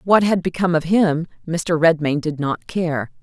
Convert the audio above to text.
What had become of him, Mr. Redmain did not care.